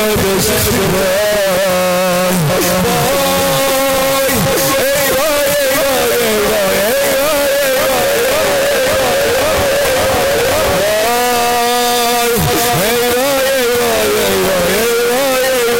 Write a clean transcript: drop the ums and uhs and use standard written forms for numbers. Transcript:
(no speech)